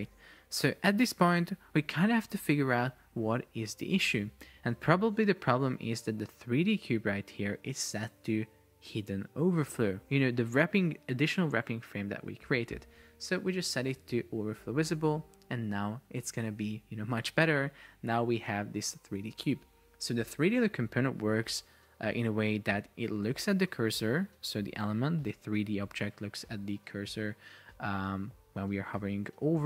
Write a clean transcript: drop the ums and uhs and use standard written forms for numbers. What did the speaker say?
So at this point, we kind of have to figure out what is the issue. And probably the problem is that the 3D cube right here is set to hidden overflow. You know, the additional wrapping frame that we created. So we just set it to overflow visible, and now it's gonna be, you know, much better. Now we have this 3D cube. So the 3D look component works in a way that it looks at the cursor. So the element, the 3D object looks at the cursor when we are hovering over